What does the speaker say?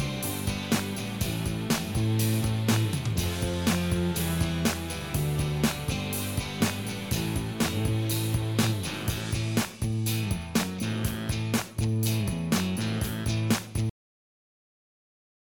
(no speech)